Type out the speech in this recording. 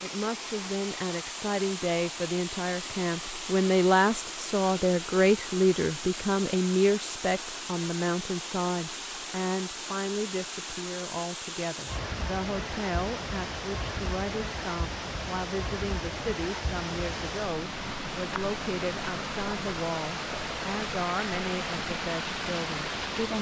It must have been an exciting day for the entire camp when they last saw their great leader become a mere speck on the mountain side, and finally disappear altogether. The hotel at which the writer stopped while visiting the city some years ago was located outside the walls, as are many of the best buildings.